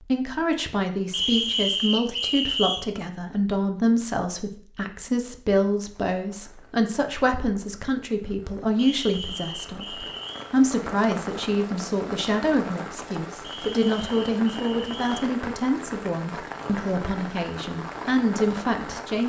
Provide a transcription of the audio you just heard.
Encouraged by these speeches, the multitude flocked together and armed themselves with axes, bills, bows, and such weapons as country people are usually possessed of. I'm surprised that she even sought the shadow of an excuse, but did not order him forward without any pretence of one, upon occasion. And, in fact, James